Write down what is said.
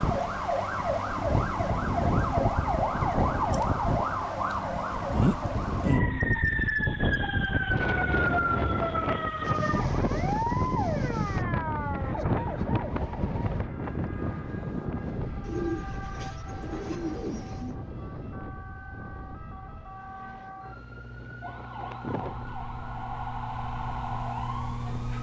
(no speech)